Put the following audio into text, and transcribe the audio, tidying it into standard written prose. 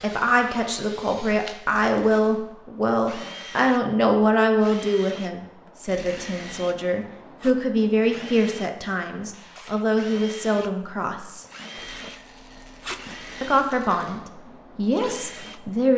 If I catch the culprit, I don't know what I will do with him," said the tin soldier, who could be very fierce at times, although he was seldom cross. Took off her bonnet. "Yes, there